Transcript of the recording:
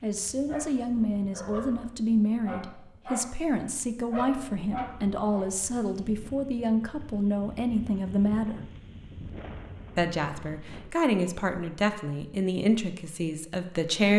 As soon as a young man is old enough to be married, his parents seek a wife for him, and all is settled before the young couple know anything of the matter," said Jasper, guiding his partner deftly in the intricacies of the chair